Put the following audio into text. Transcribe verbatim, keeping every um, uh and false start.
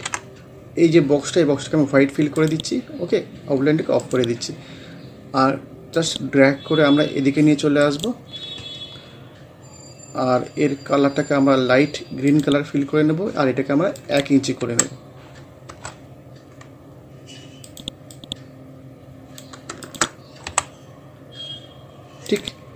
এই যে বক্সটা, এই বক্সটাকে আমি হোয়াইট ফিল করে দিচ্ছি। ওকে, আউটলাইনটাকে অফ করে দিচ্ছি, আর জাস্ট ড্র্যাগ করে আমরা এদিকে নিয়ে চলে আসব। আর এর কালারটাকে আমরা লাইট গ্রিন কালার ফিল করে নেব, আর এটাকে আমরা এক ইঞ্চি করে নেব। ঠিক